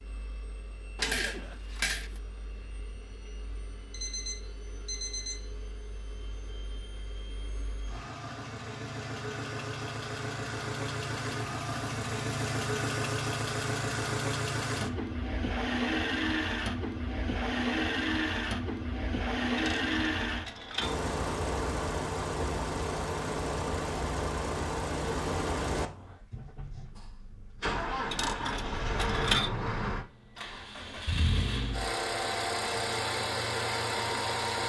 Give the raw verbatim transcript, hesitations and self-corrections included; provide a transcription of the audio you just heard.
(no speech)